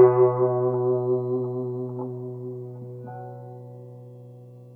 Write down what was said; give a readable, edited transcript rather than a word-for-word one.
(no speech)